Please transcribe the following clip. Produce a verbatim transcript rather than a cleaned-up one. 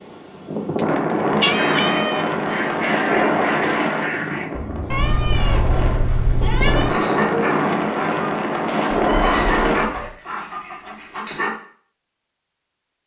(no speech)